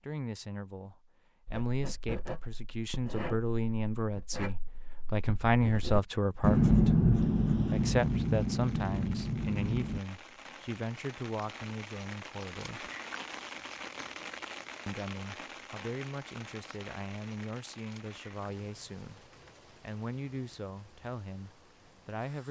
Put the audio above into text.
During this interval, Emily escaped the persecutions of Bertolini and Verezzi by confining herself to her apartment, except that sometimes, in an evening, she ventured to walk in the adjoining corridor. Deming, how very much interested I am in your seeing the Chevalier soon, and when you do so, tell him that I have